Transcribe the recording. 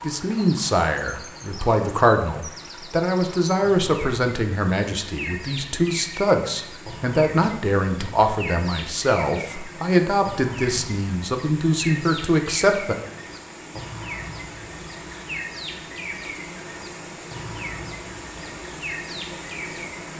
"This means, sire," replied the Cardinal, "that I was desirous of presenting Her Majesty with these 2 studs, and that, not daring to offer them myself, I adopted this means of inducing her to accept them."